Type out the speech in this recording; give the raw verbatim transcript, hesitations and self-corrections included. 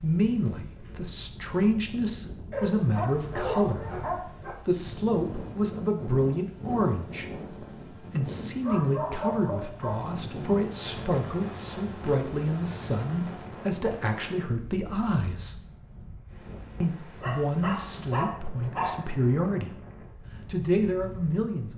Mainly, the strangeness was a matter of color. The slope was of a brilliant orange, and seemingly covered with frost, for it sparkled so brightly in the sun as to actually hurt the eyes. One slight point of superiority. Today there are millions